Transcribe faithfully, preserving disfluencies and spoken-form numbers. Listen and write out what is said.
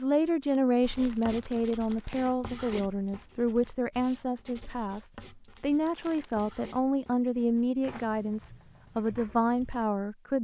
Later generations meditated on the perils of the wilderness through which their ancestors passed. They naturally felt that only under the immediate guidance of a divine power could